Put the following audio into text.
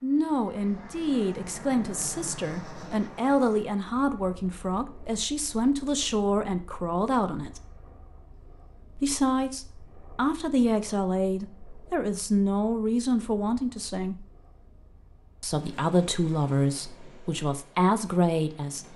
No, indeed, exclaimed his sister, an elderly and hard-working frog, as she swam to the shore and crawled out on it. Besides, after the eggs are laid, there is no reason for wanting to sing. So the other two lovers, which was as great as